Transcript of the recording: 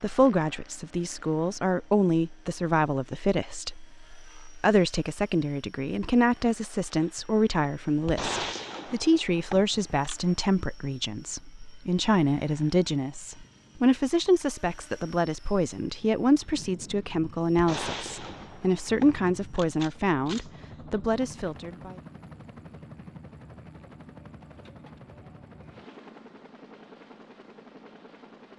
The full graduates of these schools are only the survival of the fittest. Others take a secondary degree and can act as assistants or retire from the list. The tea tree flourishes best in temperate regions. In China, it is indigenous. When a physician suspects that the blood is poisoned, he at once proceeds to a chemical analysis, and if certain kinds of poison are found, the blood is filtered by...